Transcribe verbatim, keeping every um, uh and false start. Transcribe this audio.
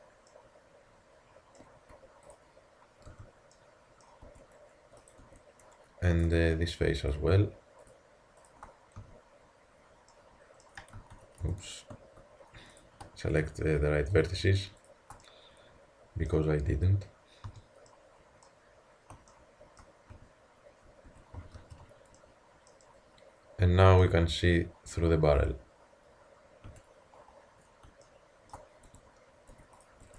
And uh, this face as well. Oops. Select uh, the right vertices because I didn't. And now we can see through the barrel.